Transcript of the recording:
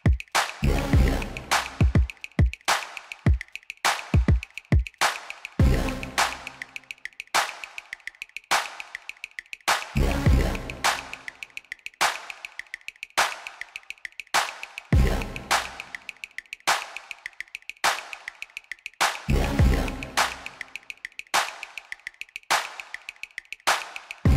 (no speech)